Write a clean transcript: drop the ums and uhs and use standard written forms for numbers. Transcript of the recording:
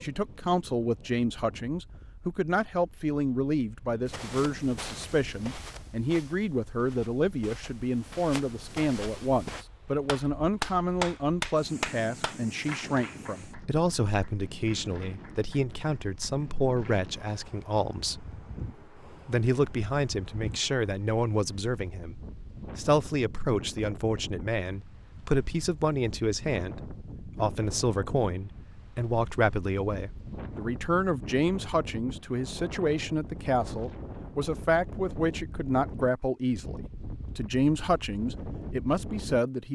She took counsel with James Hutchings, who could not help feeling relieved by this diversion of suspicion, and he agreed with her that Olivia should be informed of the scandal at once. But it was an uncommonly unpleasant task, and she shrank from it. It also happened occasionally that he encountered some poor wretch asking alms. Then he looked behind him to make sure that no one was observing him, stealthily approached the unfortunate man, put a piece of money into his hand, often a silver coin, and walked rapidly away. The return of James Hutchings to his situation at the castle was a fact with which it could not grapple easily. To James Hutchings, it must be said that he